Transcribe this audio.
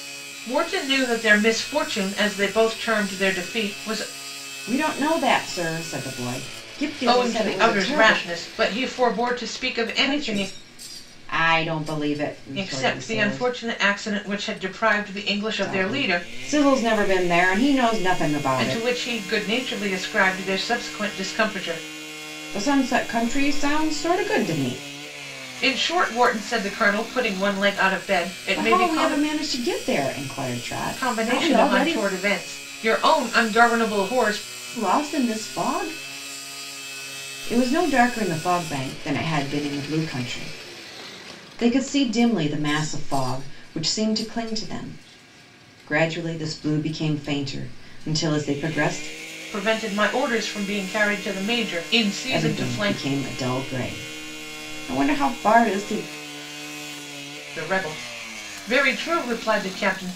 Wharton knew that their misfortune, as they both termed their defeat, was... "We don't know that, sir," said the boy. Owing to the other's rashness, but he forbore to speak of anything... "I don't believe it," except the unfortunate accident which had deprived the English of their leader. "Sybil's never been there, and he knows nothing about it." And to which he good-naturedly ascribed their subsequent discomfiture. "The Sunset Country sounds sort of good to me." "In short, Wharton," said the Colonel, putting one leg out of bed, "it may be called..." "How have we ever managed to get there?" inquired Trot. "Combination of untoward events. Your own ungovernable horse..." "Lost in this fog?" It was no darker in the fog bank than it had been in the blue country. They could see dimly the mass of fog, which seemed to cling to them. Gradually this blue became fainter, until as they progressed, prevented my orders from being carried to the Major in season to flank. Became a dull gray. "I wonder how far it is to..." "the rebels." "Very true," replied the captain.